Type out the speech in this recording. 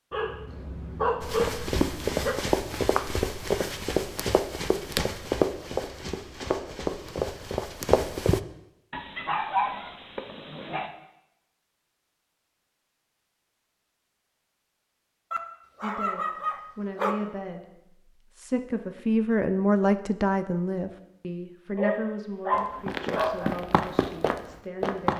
When I lay abed, sick of a fever and more like to die than live, for never was mortal creature so well as she, standing there